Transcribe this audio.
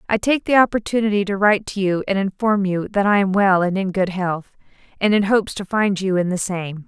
I take the opportunity to write to you and inform you that I am well and in good health, and in hopes to find you in the same.